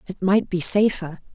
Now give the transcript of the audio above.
It might be safer.